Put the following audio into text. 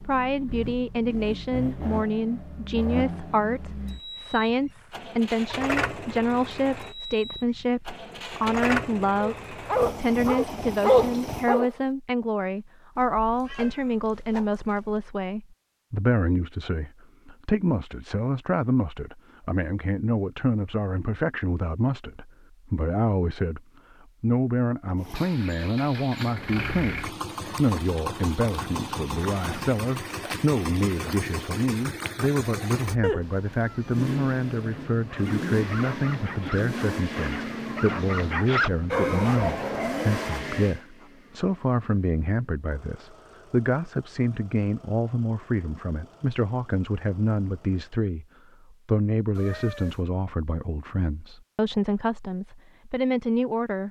Pride, beauty, indignation, mourning, genius, art, science, invention, generalship, statesmanship, honor, love, tenderness, devotion, heroism, and glory are all intermingled in a most marvelous way. The Baron used to say, "Take mustard, Silas, try the mustard. A man can't know what turnips are in perfection without mustard." But I always said, "No, Baron, I'm a plain man, and I want my food plain. None of your embellishments for Barai Sellers, no made dishes for me." They were but little hampered by the fact that the memoranda referred to betrayed nothing but the bare circumstance that Laura's real parents were unknown, and Saint-Pierre. So far from being hampered by this, the gossip seemed to gain all the more freedom from it. Mr. Hawkins would have none but these three, though neighborly assistance was offered by old friends. Notions and customs, but it meant a new order,